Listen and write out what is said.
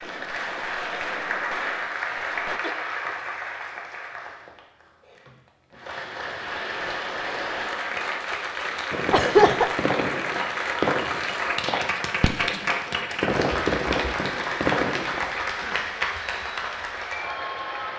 (no speech)